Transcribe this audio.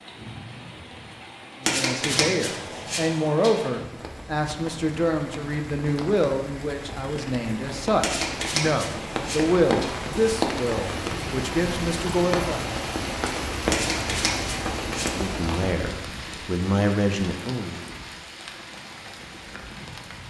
There. And moreover, asked Mr. Durham to read the new will in which I was named as such. No, the will, this will, which gives Mr. Boyle up. Where? With my regiment.